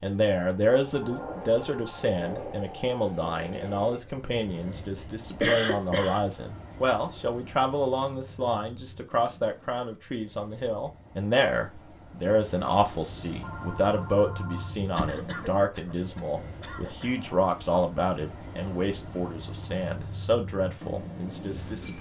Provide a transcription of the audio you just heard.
And there is a desert of sand, and a camel dying, and all his companions just disappearing on the horizon. Well, shall we travel along this line, just across that crown of trees on the hill? And there is an awful sea, without a boat to be seen on it, dark and dismal, with huge rocks all about it, and waste borders of sand, so dreadful, and just disappearing